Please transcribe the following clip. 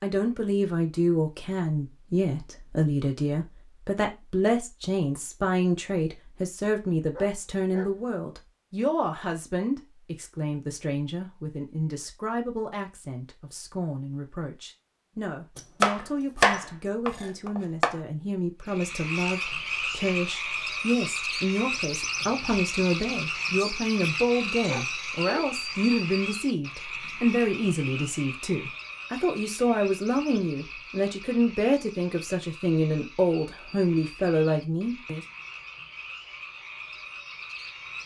I don't believe I do or can yet, Alida dear, but that blessed Jane's spying trait has served me the best turn in the world." "Your husband!" exclaimed the stranger with an indescribable accent of scorn and reproach. "No, not till you promise to go with me to a minister and hear me promise to love, cherish. Yes, in your case, I'll promise to obey. You're playing a bold game, or else you have been deceived, and very easily deceived too. I thought you saw I was loving you, and that you couldn't bear to think of such a thing in an old, homely fellow like me."